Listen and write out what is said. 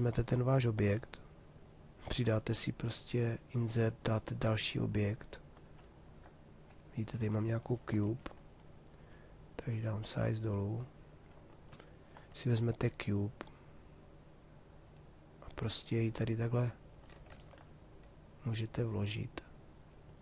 vezmete ten váš objekt, přidáte si prostě insert, dáte další objekt. Vidíte, tady mám nějakou cube, takže dám size dolů. Si vezmete cube a prostě ji tady takhle můžete vložit.